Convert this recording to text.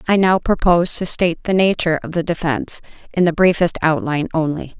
I now propose to state the nature of the defense in the briefest outline only.